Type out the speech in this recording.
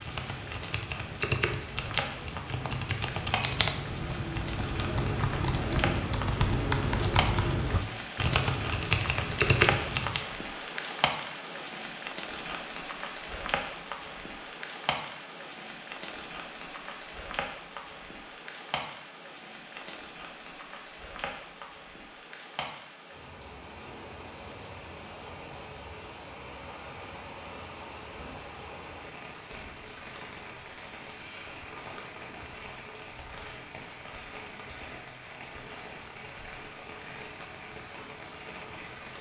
(no speech)